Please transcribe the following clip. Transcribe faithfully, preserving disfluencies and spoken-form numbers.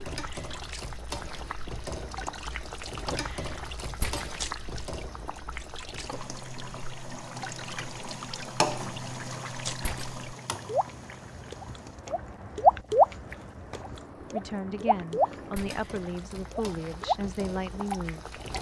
Returned again on the upper leaves of the foliage as they lightly move.